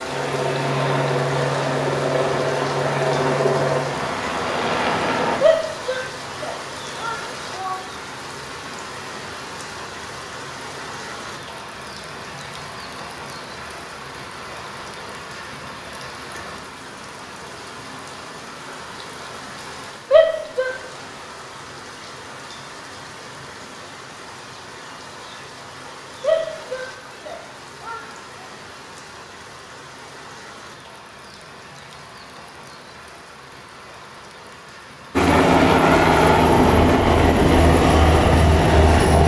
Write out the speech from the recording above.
(no speech)